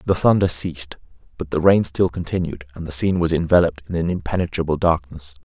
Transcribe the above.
The thunder ceased, but the rain still continued, and the scene was enveloped in an impenetrable darkness.